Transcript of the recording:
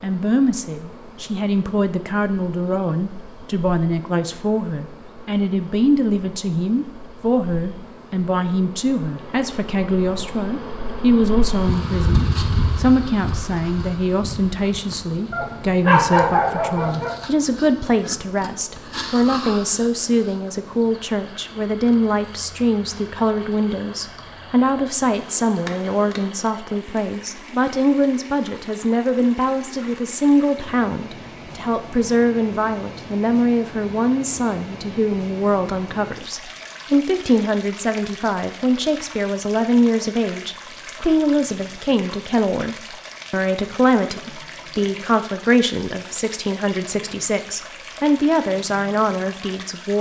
and Burma said she had employed the Cardinal de Rohan to buy the necklace for her, and it had been delivered to him, for her, and by him to her. As for Cagliostro, he was also in prison, some accounts saying that he ostentatiously gave himself up for trial. It is a good place to rest, for nothing is so soothing as a cool church where the dim light streams through coloured windows, and out of sight somewhere an organ softly plays. But England's budget has never been ballasted with a single pound to help preserve inviolate the memory of her one son to whom the world uncovers. In 1575, when Shakespeare was 11 years of age, Queen Elizabeth came to Kenilworth, narrate a calamity, the conflagration of 1666, and the others are in honor of deeds of war.